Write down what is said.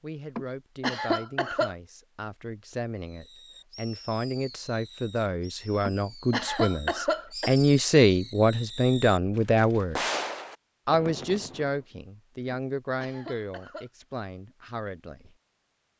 We had roped in a bathing place after examining it and finding it safe for those who are not good swimmers, and you see what has been done with our work. I was just joking, the younger Graham girl explained hurriedly.